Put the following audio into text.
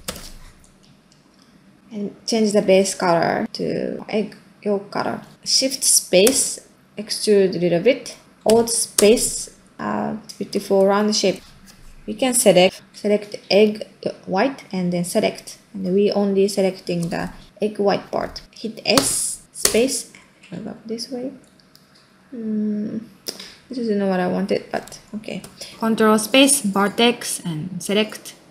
And change the base color to egg yolk color. Shift space, extrude a little bit. Alt space, beautiful round shape. We can select egg white and then select. And we only selecting the egg white part. Hit S space. Move up this way. This isn't what I wanted, but okay. Control space, vertex, and select.